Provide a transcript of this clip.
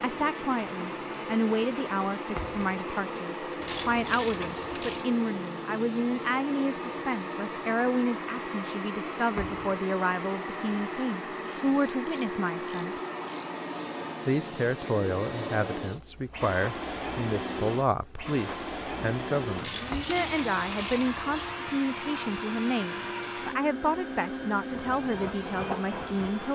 I sat quietly and awaited the hour fixed for my departure. Quiet outwardly, but inwardly, I was in an agony of suspense lest Arowhena's absence should be discovered before the arrival of the king and queen, who were to witness my ascent. These territorial inhabitants require municipal law, police, and government. Rita and I had been in constant communication through her maid, but I had thought it best not to tell her the details of my scheme until